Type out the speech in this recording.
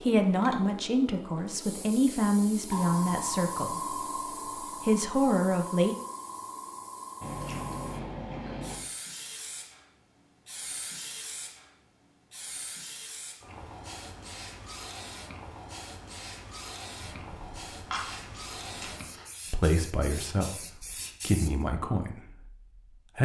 He had not much intercourse with any families beyond that circle. His horror of late place by yourself. Give me my coin.